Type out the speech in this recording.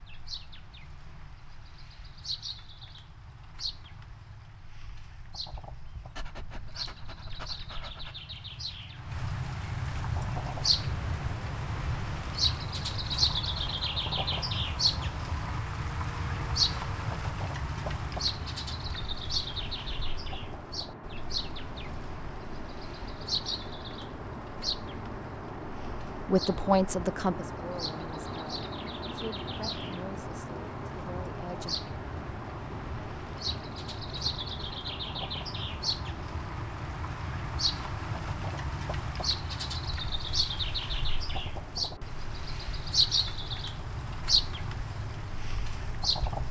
With the points of the compass whirling in his head, Kid crept noiselessly to the very edge of it.